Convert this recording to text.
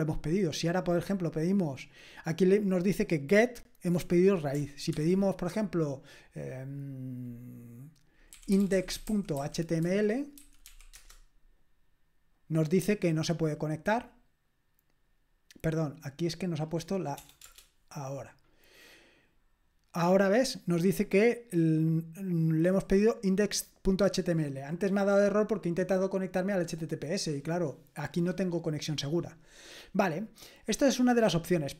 hemos pedido. Si ahora, por ejemplo, pedimos, aquí nos dice que get, hemos pedido raíz. Si pedimos, por ejemplo, index.html, nos dice que no se puede conectar. Perdón, aquí es que nos ha puesto la ahora. Ahora ves, nos dice que le hemos pedido index.html. Antes me ha dado error porque he intentado conectarme al HTTPS y claro, aquí no tengo conexión segura. Vale, esta es una de las opciones.